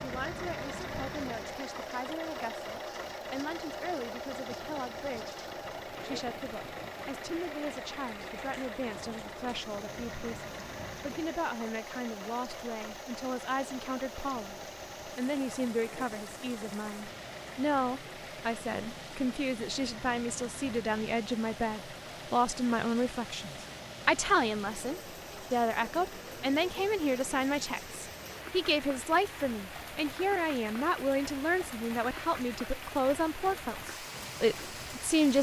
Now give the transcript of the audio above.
We wanted to write Mr. Pope a note to catch the President of Augusta, and luncheon's early because of the Kellogg Bridge. She shut the book. As timidly as a child, the Breton advanced over the threshold a few paces, looking about him in a kind of lost way, until his eyes encountered Paula, and then he seemed to recover his ease of mind. "No," I said, confused that she should find me still seated on the edge of my bed, lost in my own reflections. "Italian lesson," the other echoed, and then came in here to sign my checks. He gave his life for me, and here I am, not willing to learn something that would help me to put clothes on poor folks. It seemed just